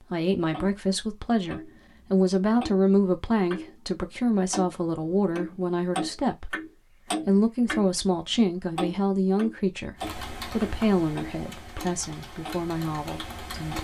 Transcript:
I ate my breakfast with pleasure, and was about to remove a plank to procure myself a little water when I heard a step, and looking through a small chink I beheld a young creature, with a pail on her head, passing before my hovel.